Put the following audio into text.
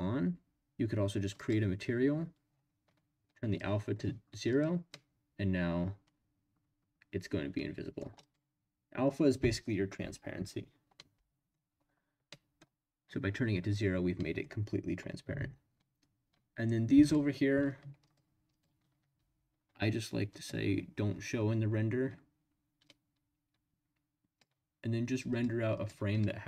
on. You could also just create a material, turn the alpha to 0, and now it's going to be invisible. Alpha is basically your transparency. So by turning it to 0, we've made it completely transparent. And then these over here, I just like to say don't show in the render. And then just render out a frame that